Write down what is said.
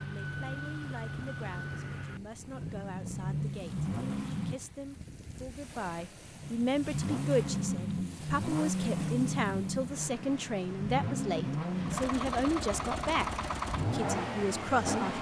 and may play where you like in the grounds, but you must not go outside the gate. She kissed them for goodbye. Remember to be good, she said. Papa was kept in town till the second train, and that was late, so we have only just got back. Kitty, who was cross after